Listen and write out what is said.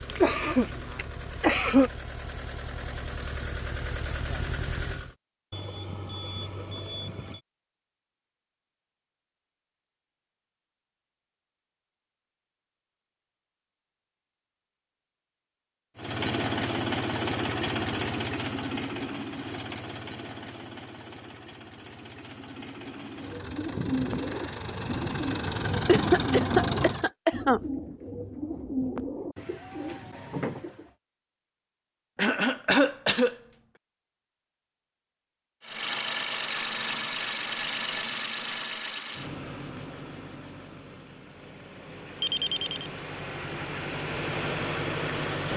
(no speech)